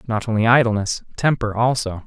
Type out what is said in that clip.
Not only idleness, temper also.